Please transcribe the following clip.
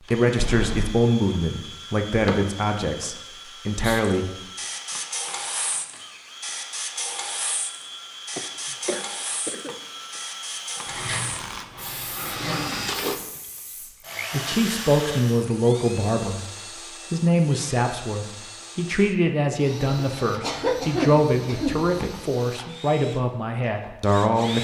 It registers its own movement, like that of its objects, entirely. The chief spokesman was the local barber. His name was Sapsworth. He treated it as he had done the first. He drove it with terrific force right above my head. Are all